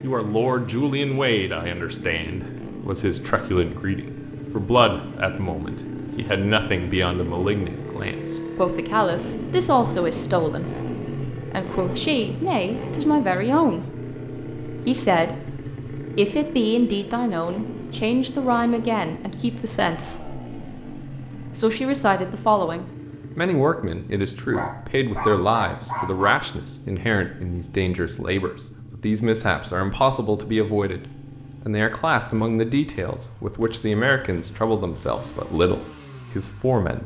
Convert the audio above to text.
You are Lord Julian Wade, I understand, was his truculent greeting. For blood, at the moment, he had nothing beyond a malignant glance. Quoth the Caliph, this also is stolen. And quoth she, nay, 'tis my very own. He said, if it be indeed thine own, change the rhyme again, and keep the sense. So she recited the following. Many workmen, it is true, paid with their lives for the rashness inherent in these dangerous labors. But these mishaps are impossible to be avoided, and they are classed among the details with which the Americans trouble themselves but little. His foremen